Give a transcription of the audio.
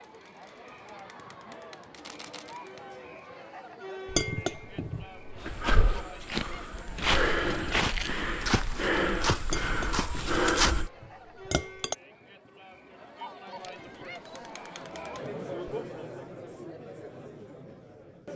(no speech)